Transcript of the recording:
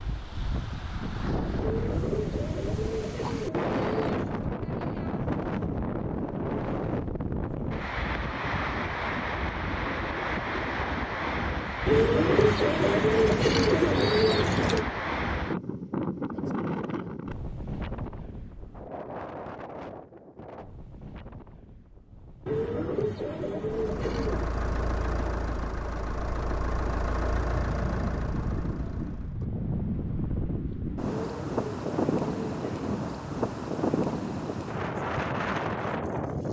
(no speech)